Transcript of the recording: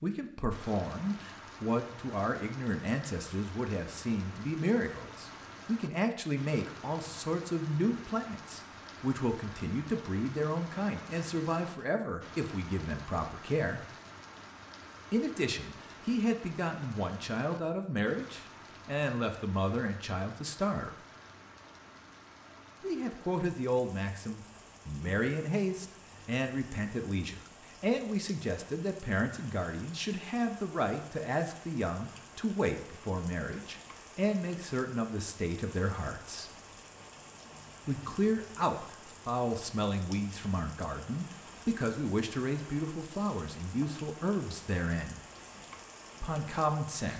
we can perform what to our ignorant ancestors would have seemed to be miracles. We can actually make all sorts of new plants, which will continue to breed their own kind and survive forever if we give them proper care. In addition, he had begotten one child out of marriage and left the mother and child to starve. We have quoted the old maxim, marry in haste and repent at leisure, and we suggested that parents and guardians should have the right to ask the young to wait before marriage and make certain of the state of their hearts. We clear out foul-smelling weeds from our garden because we wish to raise beautiful flowers and useful herbs therein. Upon common sense,